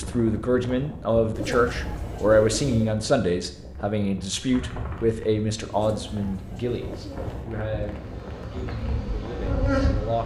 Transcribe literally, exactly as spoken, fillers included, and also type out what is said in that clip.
through the clergyman of the church where I was singing on Sundays, having a dispute with a Mister Osmond Gillies, who had given me the living in the law